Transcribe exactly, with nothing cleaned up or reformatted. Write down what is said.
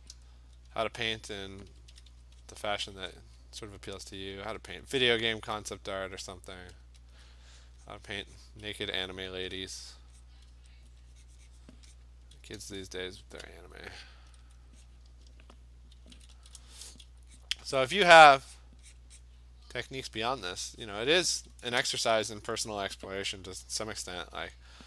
how to paint in the fashion that sort of appeals to you, how to paint video game concept art or something, how to paint naked anime ladies. Kids these days with their anime. So if you have techniques beyond this, you know, it is an exercise in personal exploration to some extent. Like,